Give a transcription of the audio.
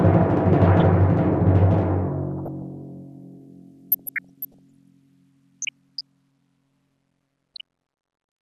(no speech)